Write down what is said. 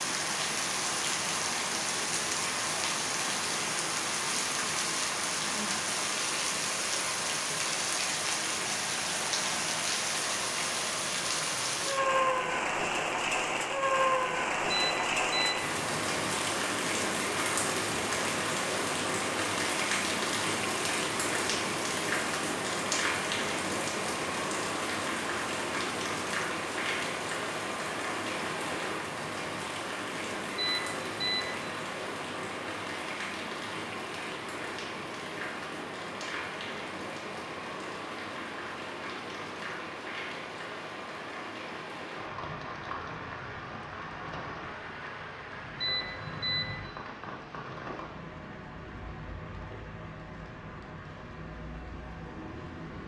(no speech)